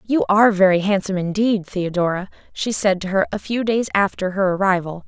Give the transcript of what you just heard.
"You are very handsome indeed, Theodora," she said to her a few days after her arrival.